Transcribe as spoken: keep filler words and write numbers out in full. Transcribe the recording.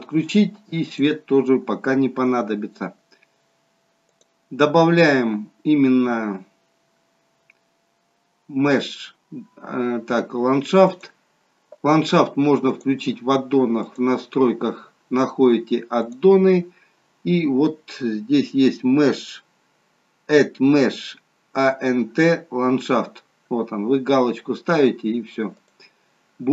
Включить и свет тоже пока не понадобится. Добавляем именно mesh, э, так, ландшафт. Ландшафт можно включить в аддонах, в настройках находите аддоны. И вот здесь есть mesh, add mesh ant ландшафт. Вот он, вы галочку ставите и все.